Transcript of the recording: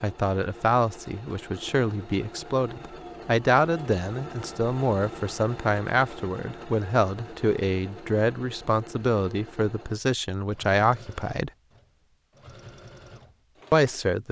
I thought it a fallacy which would surely be exploded. I doubted then, and still more for some time afterward, when held to a dread responsibility for the position which I occupied. Twice, sir,